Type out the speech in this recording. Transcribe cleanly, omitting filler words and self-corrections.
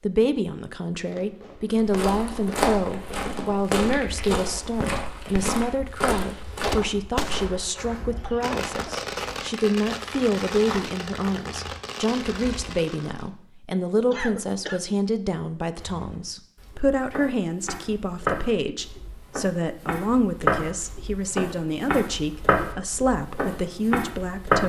The baby, on the contrary, began to laugh and crow, while the nurse gave a start and a smothered cry, for she thought she was struck with paralysis. She could not feel the baby in her arms. John could reach the baby now, and the little princess was handed down by the tongs. Put out her hands to keep off the page, so that, along with the kiss, he received on the other cheek a slap with the huge black toe.